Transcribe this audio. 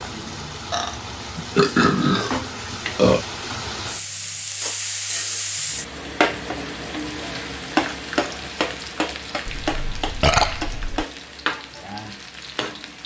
Yan.